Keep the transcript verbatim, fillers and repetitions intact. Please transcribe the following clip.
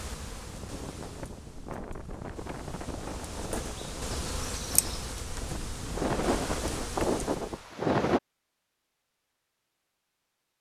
(no speech)